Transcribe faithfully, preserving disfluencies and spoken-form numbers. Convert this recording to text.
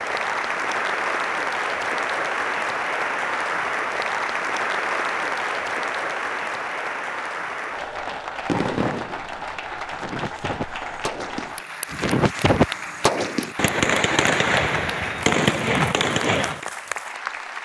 (no speech)